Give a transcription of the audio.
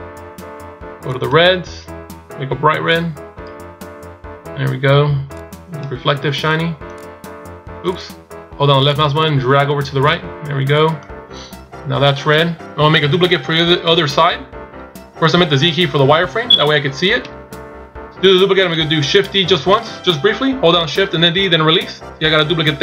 Go to the reds, make a bright red. There we go. Reflective shiny. Oops. Hold on, left mouse button, drag over to the right. There we go. Now that's red. I'm gonna make a duplicate for the other side. First I hit the Z key for the wireframe, that way I can see it. To do the duplicate, I'm gonna do Shift D just once, just briefly. Hold down Shift and then D, then release. See, I got a duplicate there.